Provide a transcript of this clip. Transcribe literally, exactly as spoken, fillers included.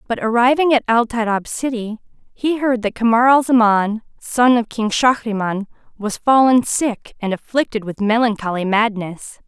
But arriving at Al-Tarab city, he heard that Kamar al-Zaman, son of King Shahriman, was fallen sick and afflicted with melancholy madness.